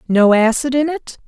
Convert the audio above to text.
No acid in it?